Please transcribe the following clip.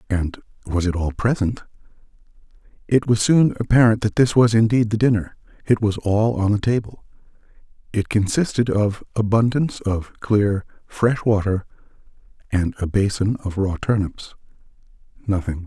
And was it all present? It was soon apparent that this was indeed the dinner. It was all on the table. It consisted of abundance of clear, fresh water and a basin of raw turnips. Nothing